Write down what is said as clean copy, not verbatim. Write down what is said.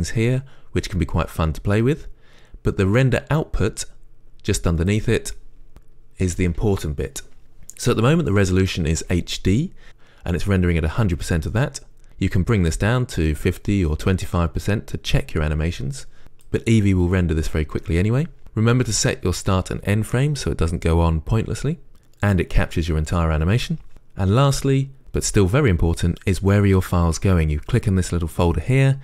here, which can be quite fun to play with, but the render output just underneath it is the important bit. So at the moment the resolution is HD and it's rendering at 100% of that. You can bring this down to 50 or 25% to check your animations, but Eevee will render this very quickly anyway. Remember to set your start and end frame so it doesn't go on pointlessly, and it captures your entire animation. And lastly, but still very important, is where are your files going? You click on this little folder here